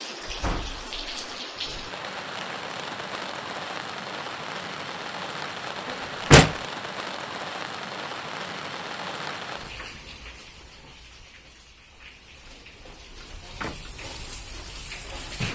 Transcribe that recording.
(no speech)